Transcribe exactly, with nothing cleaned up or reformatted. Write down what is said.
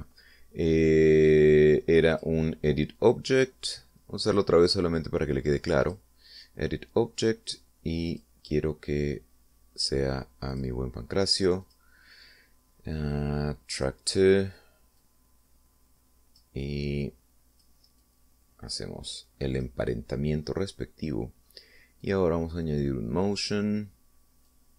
Eh, era un edit object. Vamos a hacerlo otra vez solamente para que le quede claro. Edit object. Y quiero que sea a mi buen Pancracio. Uh, track two. Y hacemos el emparentamiento respectivo. Y ahora vamos a añadir un motion.